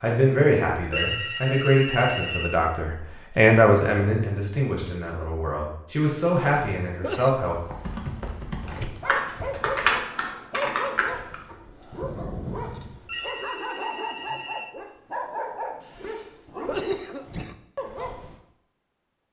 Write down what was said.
I'd been very happy there. I had a great attachment for the doctor, and I was eminent and distinguished in that little world. She was so happy and in her self-help.